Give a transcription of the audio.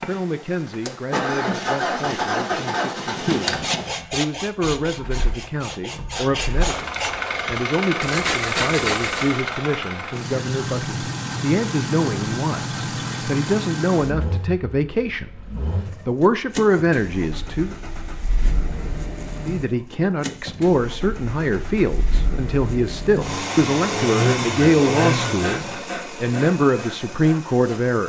Colonel Mackenzie graduated at West Point in 1862, but he was never a resident of the county or of Connecticut, and his only connection with either was through his commission from Governor Buckingham. The end is knowing what? That he doesn't know enough to take a vacation. The worshiper of energy is too that he cannot explore certain higher fields until he is still. He was a lecturer in the Yale Law School and member of the Supreme Court of Error.